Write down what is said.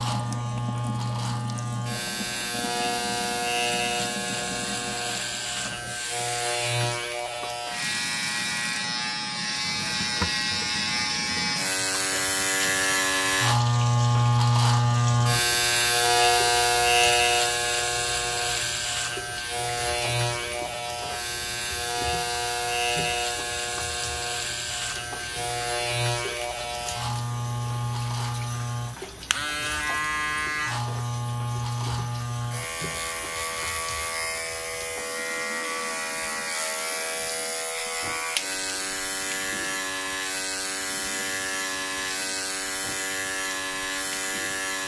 (no speech)